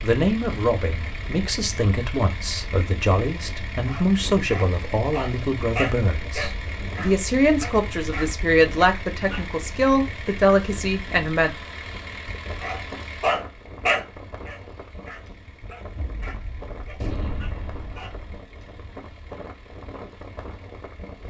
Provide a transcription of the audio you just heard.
The name of Robin makes us think at once of the jolliest and most sociable of all our little brother birds. The Assyrian sculptures of this period lack the technical skill, the delicacy, and